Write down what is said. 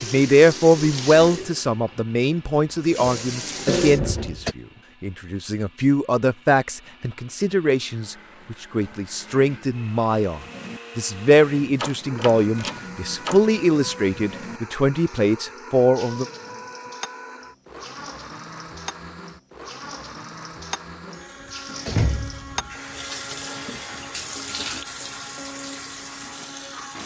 It may therefore be well to sum up the main points of the arguments against his view, introducing a few other facts and considerations which greatly strengthen my argument. This very interesting volume is fully illustrated with 20 plates, 4 of them.